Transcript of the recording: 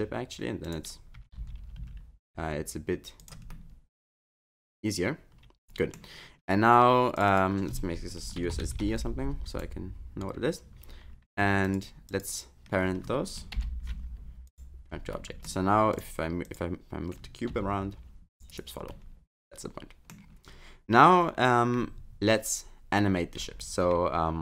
actually, and then it's a bit easier. Good. And now let's make this as USSD or something so I can know what it is. And let's parent those. Parent to object. So now if I move the cube around, ships follow. That's the point. Now let's animate the ships. So